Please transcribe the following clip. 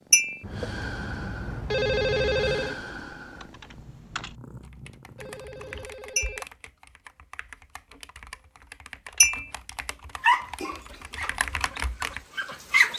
(no speech)